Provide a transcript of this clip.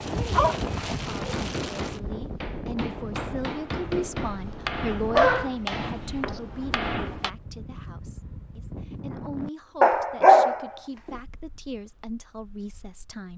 And before Sylvia could respond, her loyal playmate had turned obediently back to the house, and only hoped that she could keep back the tears until recess time.